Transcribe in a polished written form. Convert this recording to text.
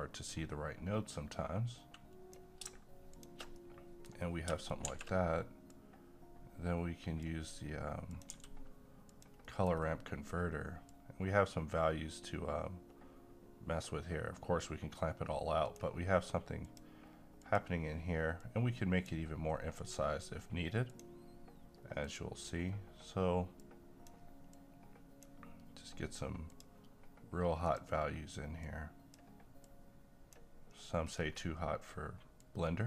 hard to see the right node sometimes. And we have something like that. Then we can use the color ramp converter. And we have some values to mess with here. Of course, we can clamp it all out, but we have something happening in here, and we can make it even more emphasized if needed, as you'll see. So just get some real hot values in here. Some say too hot for Blender.